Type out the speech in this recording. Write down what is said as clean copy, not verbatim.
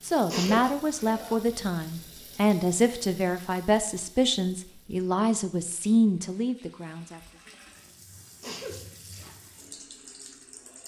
So the matter was left for the time, and as if to verify Beth's suspicions, Eliza was seen to leave the grounds after.